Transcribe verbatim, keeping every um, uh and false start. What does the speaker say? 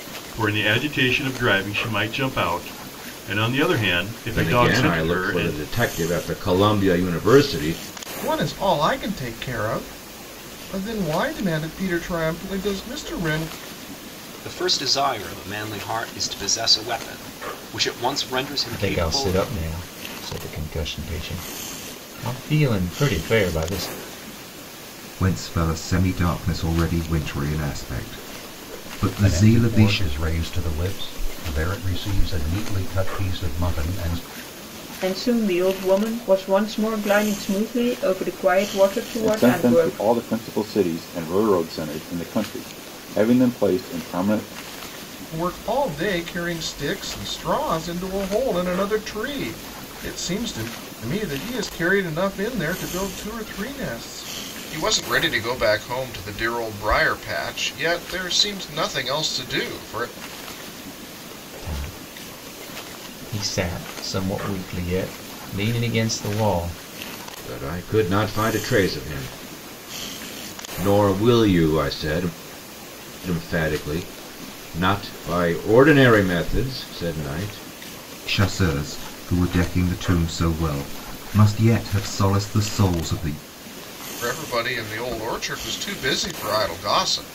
for in the agitation of driving she might jump out. And on the other hand, if a dog scented her... And again, I look for the detective after Columbia University. One is all I can take care of. And then why, demanded Peter triumphantly, does Mister Wren... The first desire of a manly heart is to possess a weapon, which at once renders him capable... I think I'll sit up now, said the concussion patient. I'm feeling pretty fair by this. Whence fell a semi-darkness already wintry in aspect. But the zeal of these... is raised to the lips. There it receives a neatly cut piece of mutton and... And soon the old woman was once more gliding smoothly over the quiet water toward Antwerp. Sent them to all the principal cities and railroad centers in the country, having them placed in permanent... Work all day carrying sticks and straws into a hole in another tree. It seems to me that he has carried enough in there to build two or three nests. He wasn't ready to go back home to the dear old briar patch, yet there seems nothing else to do, for... He sat, somewhat weakly yet, leaning against the wall. But I could not find a trace of him. Nor will you, I said, emphatically. Not by ordinary methods, said Knight. Chasseurs, who were decking the tomb so well, must yet have solaced the souls of the... For everybody in the old orchard was too busy for idle gossip.